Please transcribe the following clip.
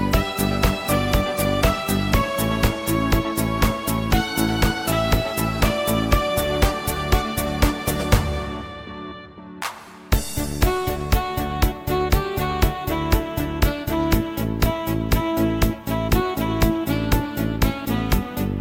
(no speech)